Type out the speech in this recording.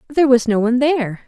There was no one there.